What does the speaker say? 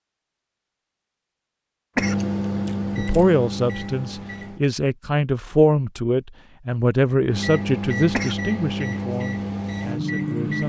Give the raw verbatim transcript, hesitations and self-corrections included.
Corporeal substance is a kind of form to it, and whatever is subject to this distinguishing form has it